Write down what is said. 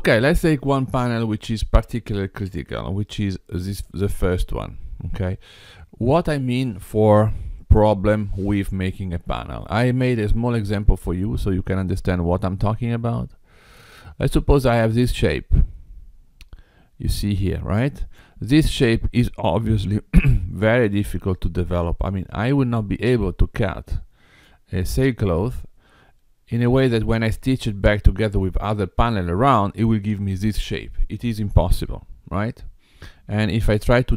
Okay, let's take one panel which is particularly critical, which is the first one. Okay, what I mean for problem with making a panel. I made a small example for you so you can understand what I'm talking about. Let's suppose I have this shape. You see here, right? This shape is obviously very difficult to develop. I mean, I would not be able to cut a sailcloth in a way that when I stitch it back together with other panel around, it will give me this shape. It is impossible, right? And if I try to